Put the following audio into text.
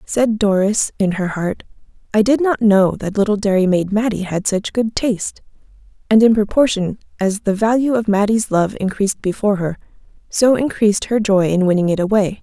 said Doris in her heart. I did not know that little dairymaid Mattie had such good taste. And in proportion as the value of Mattie's love increased before her, so increased her joy in winning it away.